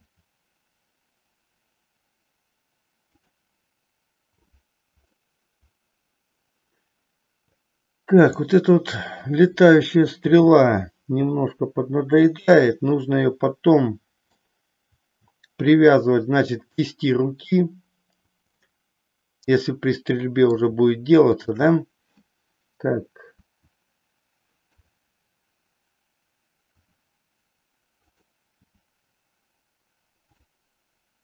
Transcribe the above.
Так, вот эта вот летающая стрела немножко поднадоедает. Нужно ее потом привязывать, значит, к кисти руки. Если при стрельбе уже будет делаться, да? Так.